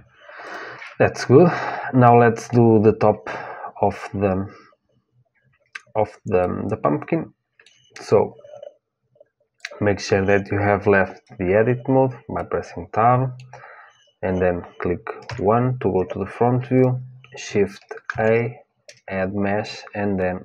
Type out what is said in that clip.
That's good. Now let's do the top of the pumpkin. So make sure that you have left the edit mode by pressing tab and then click 1 to go to the front view, Shift A, add mesh, and then